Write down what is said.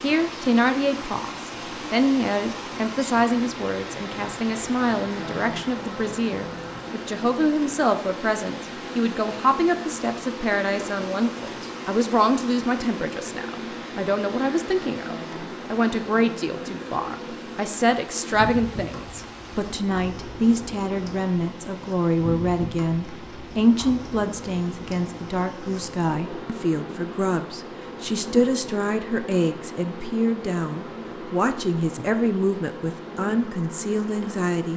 Here Thénardier paused. Then he added, emphasizing his words, and casting a smile in the direction of the brazier, "If Jehovah himself were present, he would go hopping up the steps of Paradise on one foot. I was wrong to lose my temper just now. I don't know what I was thinking of. I went a great deal too far. I said extravagant things." But tonight these tattered remnants of glory were red again, ancient bloodstains against the dark blue sky. Field for grubs. She stood astride her eggs and peered down, watching his every movement with unconcealed anxiety.